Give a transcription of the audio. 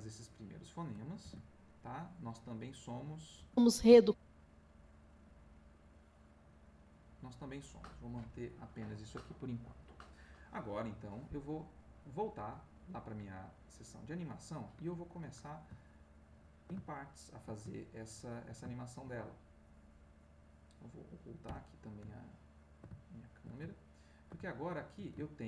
esses primeiros fonemas, tá? Nós também somos... Nós também somos. Vou manter apenas isso aqui por enquanto. Agora, então, eu vou voltar lá para a minha sessão de animação e eu vou começar em partes a fazer essa animação dela. Eu vou ocultar aqui também a minha câmera, porque agora aqui eu tenho